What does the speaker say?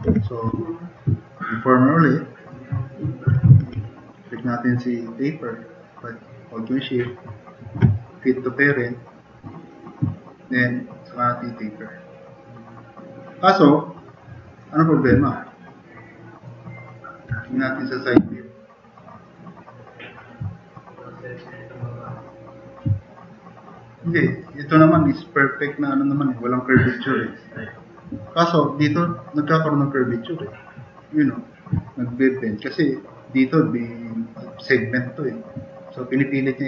So, i-form ulit. Click natin si paper. Hold yung shift. Fit to parent. Then, saka natin paper. Kaso, ano problema? Tingnan natin sa side view. Hindi, ito naman is perfect na ano naman, walang curvature Kaso, dito, nagkakaroon ng curvature nagbe-bend. Kasi, dito, may segment to So, pinipilit niya